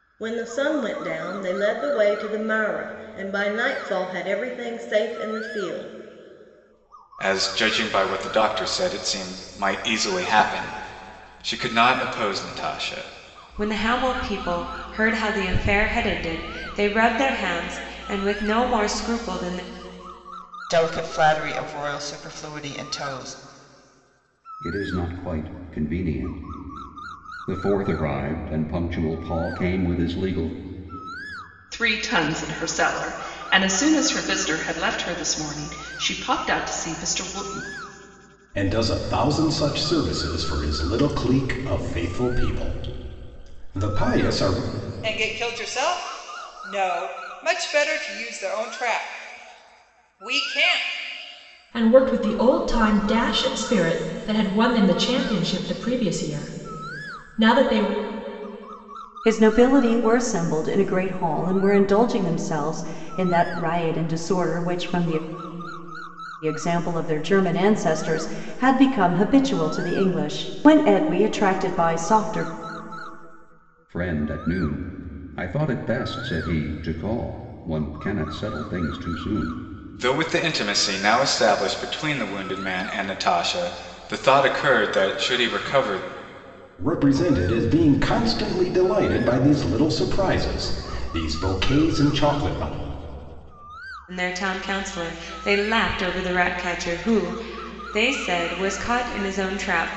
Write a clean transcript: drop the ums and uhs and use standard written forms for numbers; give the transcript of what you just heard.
When the sun went down, they led the way to the Marah, and by nightfall had everything safe in the field. As judging by what the doctor said it seemed might easily happen, she could not oppose Natasha. When the Hamel people heard how the affair had ended, they rubbed their hands, and with no more scruple than the delicate flattery of royal superfluity and toes. It is not quite convenient. The fourth arrived, and punctual Paul came with his legal 3 tons in her cellar, and as soon as her visitor had left her this morning, she popped out to see Mr. Wooten. And does 1,000 such services for his little clique of faithful people. The pious are... And get killed yourself? No, much better to use their own trap. We can't. And worked with the old-time dash and spirit that had won them the championship the previous year. Now that they were... His nobility were assembled in a great hall and were indulging themselves in that riot and disorder which, from the example of their German ancestors, had become habitual to the English. When Edwy, attracted by softer friend at noon, I thought it best, said he, to call. One cannot settle things too soon. Though with the intimacy now established between the wounded man and Natasha, the thought occurred that should he recover, represented as being constantly delighted by these little surprises, these bouquets and chocolate bottles. And their town councillor, they laughed over the rat catcher who, they said, was caught in his own trap.